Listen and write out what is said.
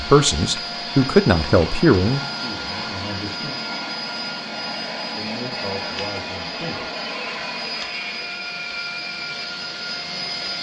Persons who could not help hearing